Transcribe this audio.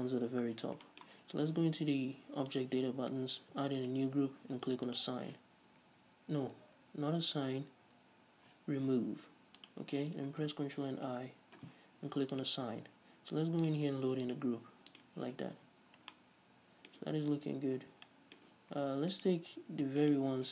at the very top. So let's go into the object data buttons, add in a new group, and click on assign. No, not assign, remove. Okay, and press Ctrl and I and click on assign. So let's go in here and load in a group like that. So that is looking good. Let's take the very ones